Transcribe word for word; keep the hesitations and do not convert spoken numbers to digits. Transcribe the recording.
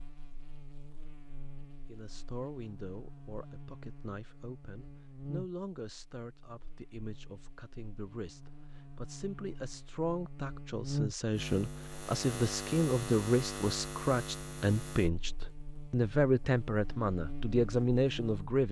In a store window or a pocket knife open, no longer stirred up the image of cutting the wrist, but simply a strong tactile sensation, as if the skin of the wrist was scratched and pinched. In a very temperate manner, to the examination of grieving